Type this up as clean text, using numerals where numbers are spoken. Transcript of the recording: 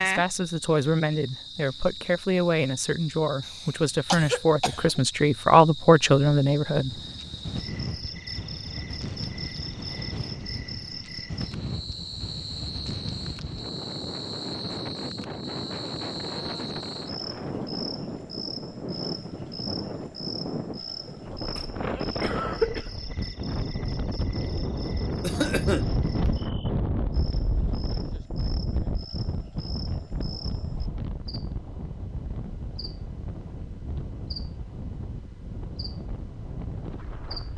As fast as the toys were mended, they were put carefully away in a certain drawer, which was to furnish forth a Christmas tree for all the poor children of the neighborhood.